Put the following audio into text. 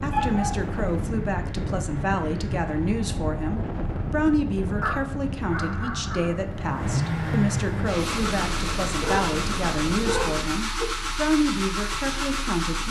After Mr. Crow flew back to Pleasant Valley to gather news for him, Brownie Beaver carefully counted each day that passed. After Mr. Crow flew back to Pleasant Valley to gather news for him, Brownie Beaver carefully counted